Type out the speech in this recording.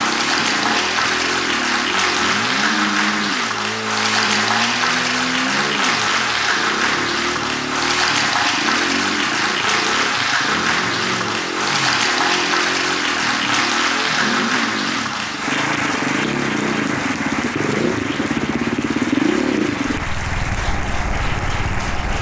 (no speech)